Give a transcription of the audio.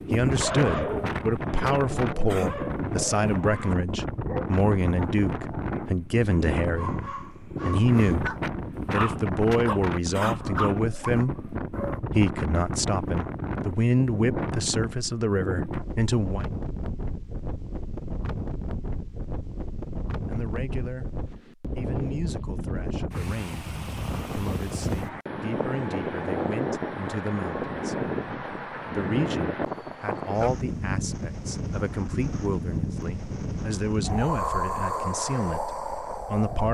He understood what a powerful pull the sight of Breckenridge, Morgan, and Duke had given to Harry, and he knew that if the boy were resolved to go with them, he could not stop him. The wind whipped the surface of the river into white, and the regular, even musical thresh of the rain promoted sleep. Deeper and deeper they went into the mountains. The region had all the aspects of a complete wilderness, as there was no effort at concealment on the part